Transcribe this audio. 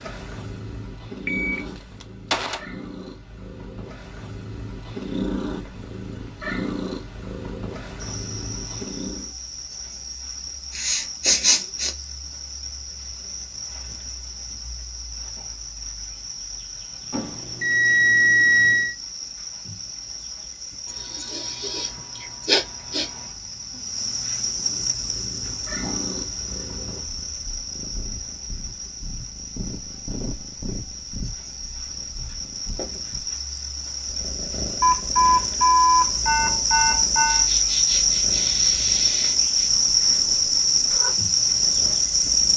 (no speech)